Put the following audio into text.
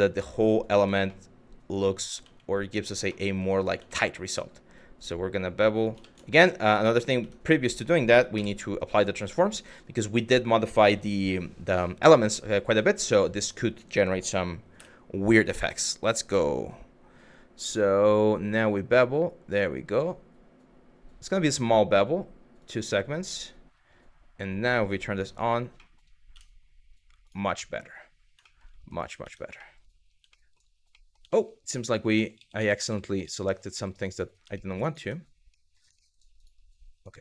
that the whole element looks or gives us a more like tight result. So we're gonna bevel. Again, another thing, previous to doing that, we need to apply the transforms because we did modify the elements quite a bit. So this could generate some weird effects. Let's go. So now we bevel. There we go. It's gonna be a small bevel, 2 segments. And now if we turn this on, much better. Much better. Oh, it seems like I accidentally selected some things that I didn't want to. Okay,